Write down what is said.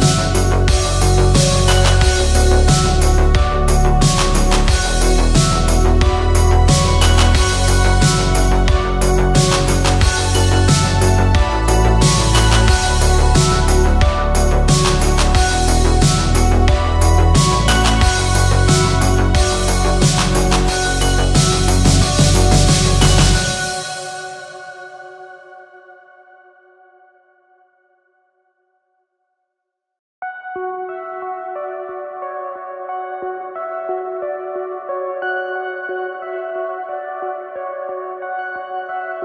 (no speech)